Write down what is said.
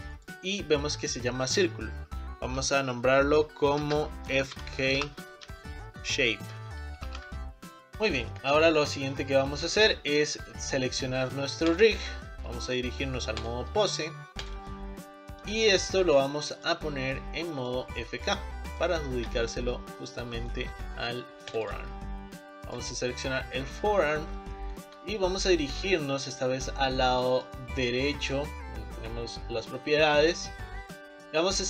y vemos que se llama círculo. Vamos a nombrarlo como FK Shape. Muy bien, ahora lo siguiente que vamos a hacer es seleccionar nuestro rig. Vamos a dirigirnos al modo pose y esto lo vamos a poner en modo FK para adjudicárselo justamente al forearm. Vamos a seleccionar el forearm y vamos a dirigirnos esta vez al lado derecho. Tenemos las propiedades. Vamos a